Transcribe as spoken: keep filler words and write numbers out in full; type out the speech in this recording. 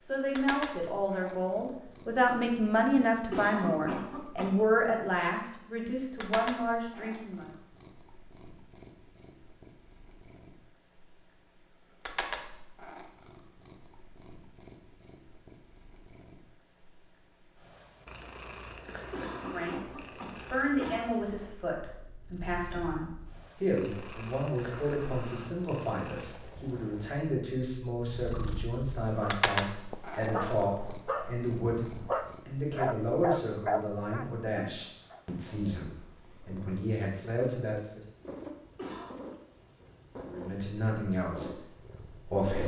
So they melted all their gold without making money enough to buy more, and were at last reduced to one large drinking mug. Rank spurned the animal with his foot and passed on. If one was called upon to simplify this, he would retain the two small circled joints side by side at the top and would indicate the lower circle with a line or dash in Caesar. And when he had sailed to that city, he remitted nothing else of his